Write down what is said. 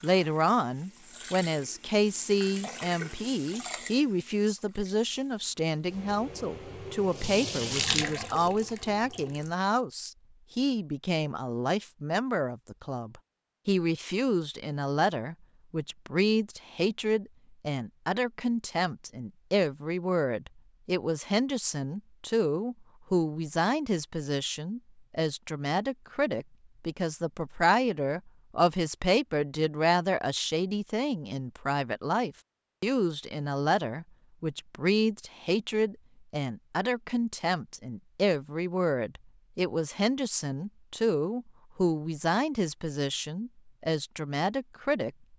Later on, when as KCMP he refused the position of standing counsel to a paper which he was always attacking in the House, he became a life member of the club. He refused in a letter which breathed hatred and utter contempt in every word. It was Henderson, too, who resigned his position as dramatic critic because the proprietor of his paper did rather a shady thing in private life. Used in a letter which breathed hatred and utter contempt in every word. It was Henderson, too, who resigned his position as dramatic critic